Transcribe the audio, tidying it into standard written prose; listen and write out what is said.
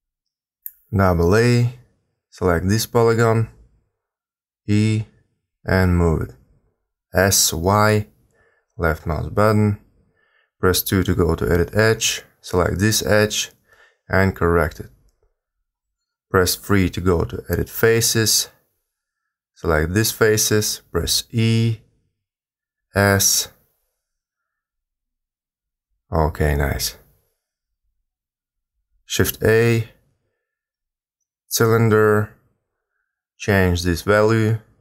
double A, select this polygon, E, and move it. S, Y, left mouse button, press 2 to go to edit edge, select this edge, and correct it. Press 3 to go to edit faces, select this faces, press E, S. Okay, nice. Shift A, cylinder, change this value